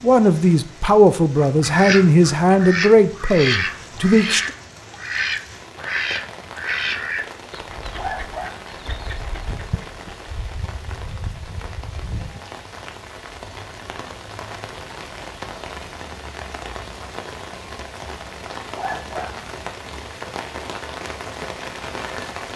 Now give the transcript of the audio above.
One of these powerful brothers had in his hand a great pole to the extreme.